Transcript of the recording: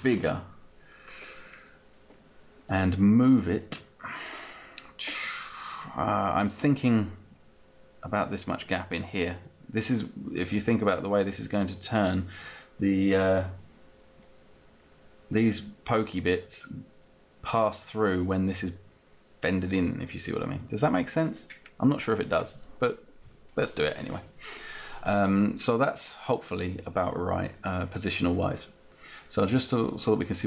bigger and move it. I'm thinking about this much gap in here. This is, if you think about the way this is going to turn, these pokey bits pass through when this is bended in, if you see what I mean. Does that make sense? I'm not sure if it does, but let's do it anyway. So that's hopefully about right, positional wise. So just so that we can see